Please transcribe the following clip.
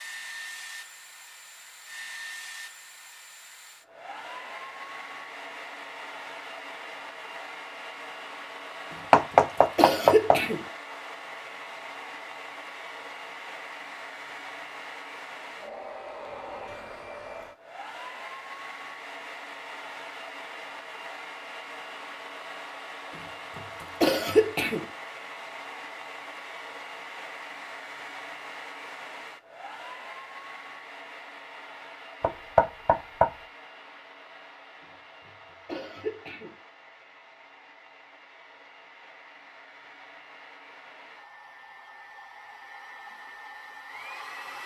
(no speech)